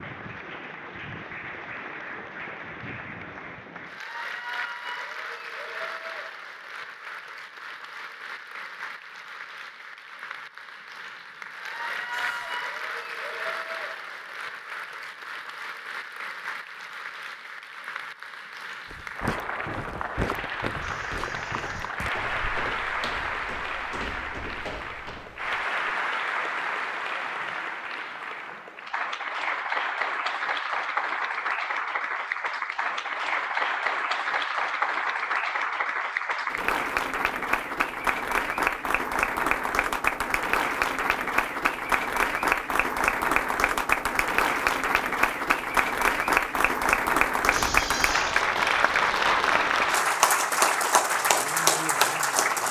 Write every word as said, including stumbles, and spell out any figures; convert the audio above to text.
(no speech)